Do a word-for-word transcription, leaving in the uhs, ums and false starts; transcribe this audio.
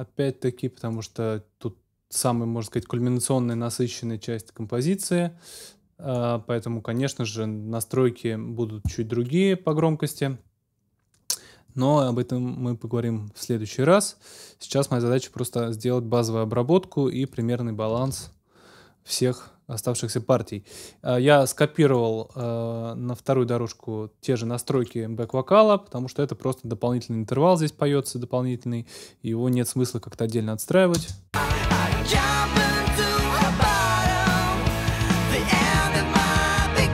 опять-таки, потому что тут самая, можно сказать, кульминационная, насыщенная часть композиции. Поэтому, конечно же, настройки будут чуть другие по громкости. Но об этом мы поговорим в следующий раз. Сейчас моя задача просто сделать базовую обработку и примерный баланс всех оставшихся партий. Я скопировал на вторую дорожку те же настройки бэк-вокала, потому что это просто дополнительный интервал здесь поется, дополнительный. Его нет смысла как-то отдельно отстраивать.